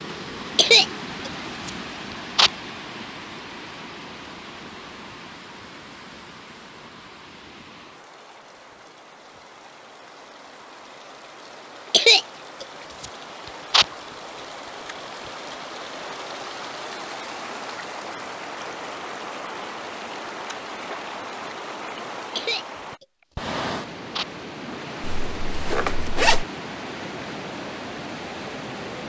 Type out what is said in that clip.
(no speech)